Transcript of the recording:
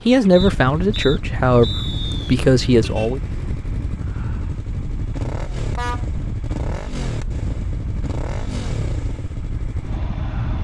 He has never founded a church, however, because he has always...